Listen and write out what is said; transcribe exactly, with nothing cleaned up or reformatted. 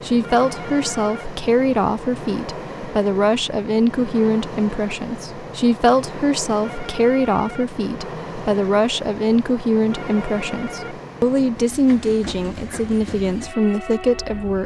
She felt herself carried off her feet by the rush of incoherent impressions. She felt herself carried off her feet by the rush of incoherent impressions, slowly disengaging its significance from the thicket of words.